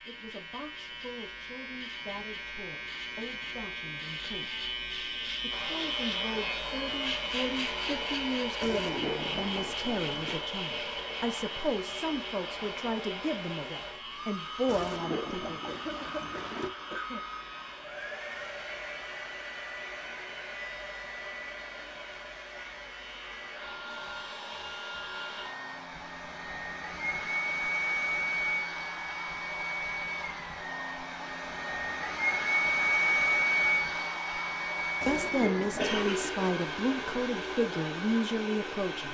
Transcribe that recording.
It was a box full of children's battered toys, old-fashioned and pink. The toys enrolled 30, 40, 50 years earlier than Miss Terry was a child. I suppose some folks would try to give them away, and bore a lot of people. Just then, Miss Terry spied a blue-coated figure leisurely approaching.